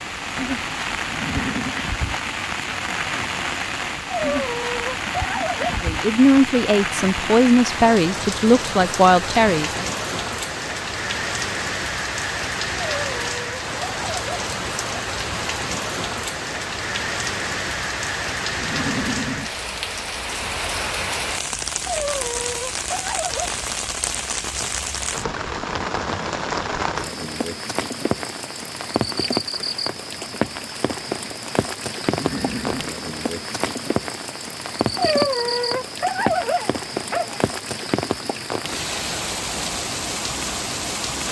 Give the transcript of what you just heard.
They ignorantly ate some poisonous berries which looked like wild cherries.